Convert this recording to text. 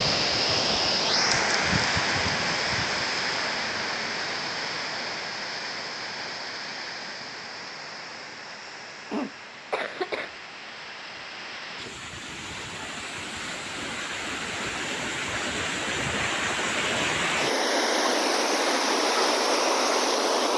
(no speech)